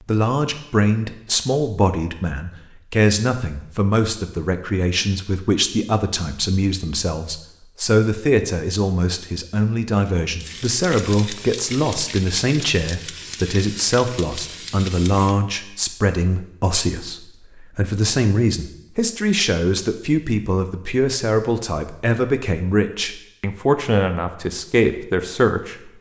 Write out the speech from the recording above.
The large-brained, small-bodied man cares nothing for most of the recreations with which the other types amuse themselves, so the theatre is almost his only diversion. The cerebral gets lost in the same chair that is itself lost under the large, spreading osseous, and for the same reason. History shows that few people of the pure cerebral type ever became rich. Being fortunate enough to escape their search